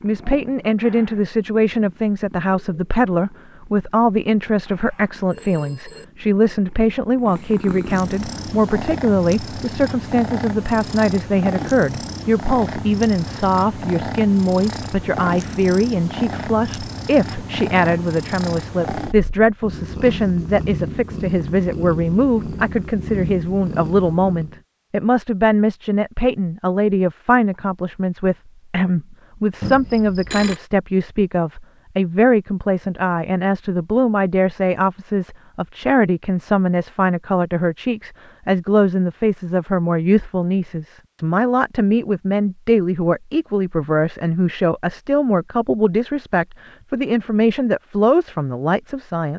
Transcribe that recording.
Miss Peyton entered into the situation of things at the house of the peddler with all the interest of her excellent feelings. She listened patiently while Katy recounted, more particularly, the circumstances of the past night as they had occurred. Your pulse even and soft, your skin moist, but your eye fiery and cheek flushed. If, she added with a tremulous lip, this dreadful suspicion that is affixed to his visit were removed, I could consider his wound of little moment. It must have been Miss Jeanette Peyton, a lady of fine accomplishments with something of the kind of step you speak of, a very complacent eye, and as to the bloom, I dare say offices of charity can summon as fine a colour to her cheeks as glows in the faces of her more youthful nieces. It's my lot to meet with men daily who are equally perverse and who show a still more culpable disrespect for the information that flows from the lights of science.